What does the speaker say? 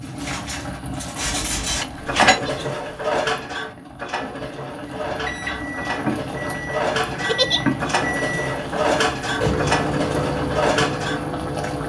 (no speech)